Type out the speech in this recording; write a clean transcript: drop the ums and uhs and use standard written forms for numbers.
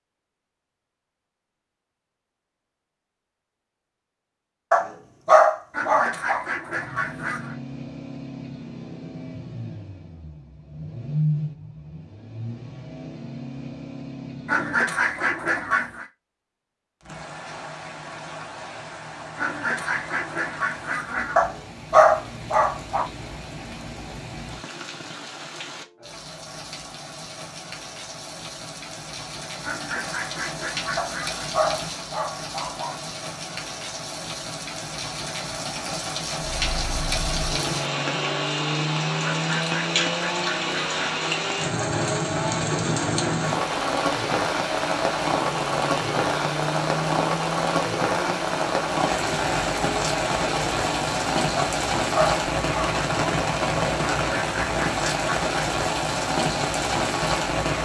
(no speech)